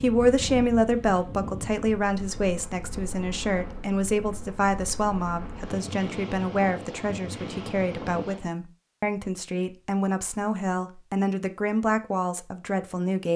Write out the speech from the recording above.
He wore the chamois leather belt buckled tightly around his waist next to his inner shirt, and was able to defy the swell mob had those gentry been aware of the treasures which he carried about with him. Harrington Street, and went up Snow Hill, and under the grim black walls of dreadful Newgate.